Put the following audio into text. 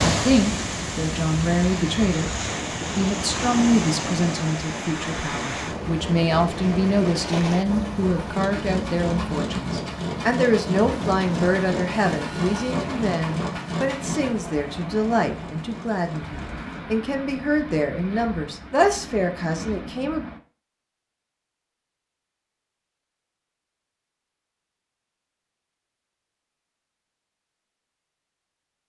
I think that John rarely betrayed it. He had strongly this presentiment of future power, which may often be noticed in men who have carved out their own fortunes. And there is no flying bird under heaven pleasing to men, but it sings there to delight and to gladden him, and can be heard there in numbers. Thus, fair cousin, it came